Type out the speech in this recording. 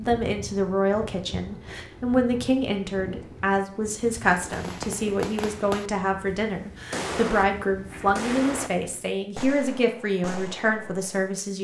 them into the royal kitchen, and when the king entered, as was his custom, to see what he was going to have for dinner, the bridegroom flung it in his face, saying, "Here is a gift for you in return for the services you